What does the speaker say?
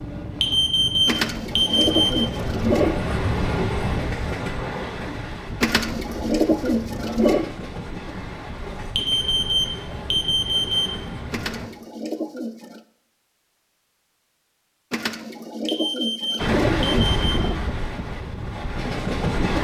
(no speech)